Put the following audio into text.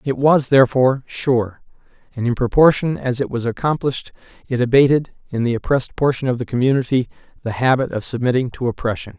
It was, therefore, sure, and in proportion as it was accomplished, it abated, in the oppressed portion of the community, the habit of submitting to oppression.